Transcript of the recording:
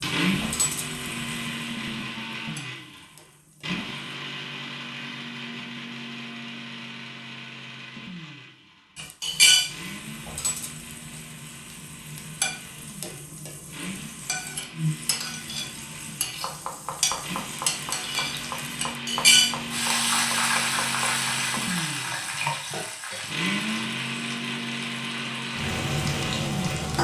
(no speech)